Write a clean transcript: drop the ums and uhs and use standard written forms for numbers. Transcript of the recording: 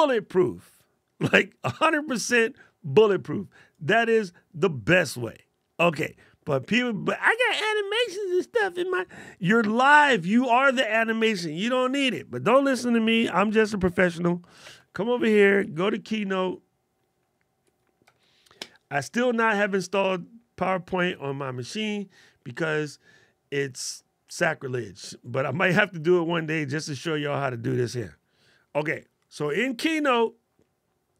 bulletproof, like 100% bulletproof. That is the best way. Okay, but I got animations and stuff in my. You're live. You are the animation. You don't need it. But don't listen to me. I'm just a professional. Come over here. Go to Keynote. I still not have installed PowerPoint on my machine because it's sacrilege. But I might have to do it one day just to show y'all how to do this here. Okay, so in Keynote,